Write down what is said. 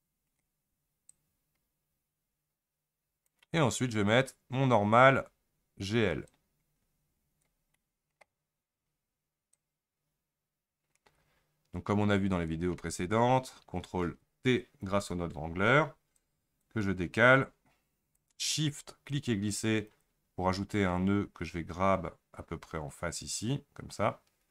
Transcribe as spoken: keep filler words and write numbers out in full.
Et ensuite, je vais mettre mon normal G L. Donc, comme on a vu dans les vidéos précédentes, contrôle T grâce au node Wrangler, que je décale. Shift, clic et glisser pour ajouter un nœud que je vais grab à peu près en face ici, comme ça.